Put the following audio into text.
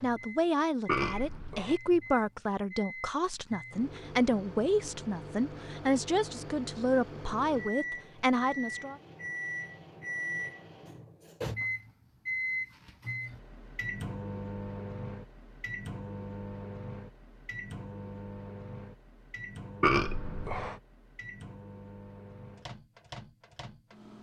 Now, the way I look at it, a hickory bark ladder don't cost nothing, and don't waste nothing, and it's just as good to load up a pie with and hide in a straw.